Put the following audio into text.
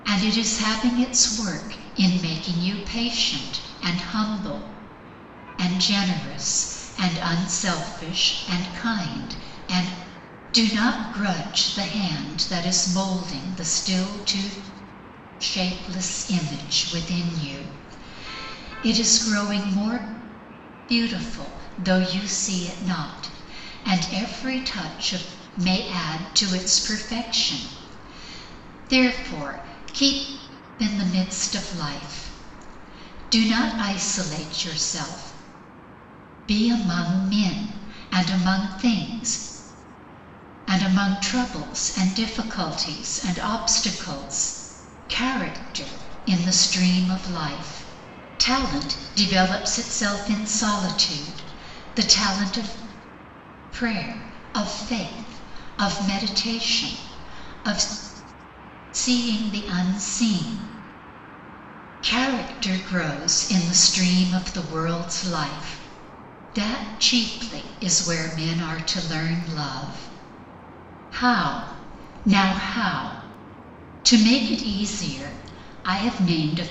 and it is having its work in making you patient and humble and generous and unselfish and kind. And do not grudge the hand that is molding the still too shapeless image within you. It is growing more beautiful, though you see it not, and every touch may add to its perfection. Therefore, keep in the midst of life. Do not isolate yourself. Be among men and among things and among troubles and difficulties and obstacles. Character in the stream of life. Talent develops itself in solitude. The talent of prayer, of faith, of meditation, of seeing the unseen. Character grows in the stream of the world's life. That chiefly is where men are to learn love. How? Now how? To make it easier, I have named a